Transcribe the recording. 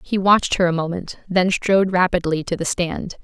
He watched her a moment, then strode rapidly to the stand.